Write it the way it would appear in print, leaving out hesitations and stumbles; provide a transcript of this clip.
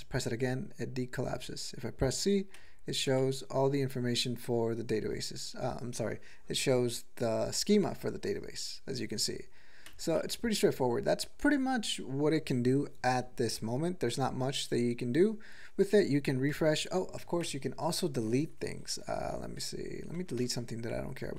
To press it again, it decollapses. If I press C, it shows all the information for the databases. It shows the schema for the database, as you can see. So it's pretty straightforward. That's pretty much what it can do at this moment. There's not much that you can do with it. You can refresh. Oh, of course, you can also delete things. Let me see. Let me delete something that I don't care